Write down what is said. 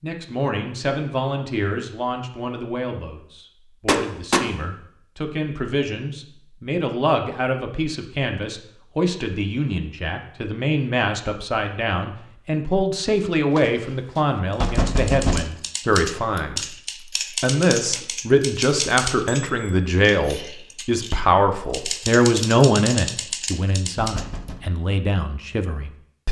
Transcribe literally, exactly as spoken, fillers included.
Next morning, seven volunteers launched one of the whaleboats, boarded the steamer, took in provisions, made a lug out of a piece of canvas, hoisted the Union Jack to the main mast upside down, and pulled safely away from the Clonmel against the headwind. Very fine. And this, written just after entering the jail, is powerful. There was no one in it. He went inside and lay down shivering.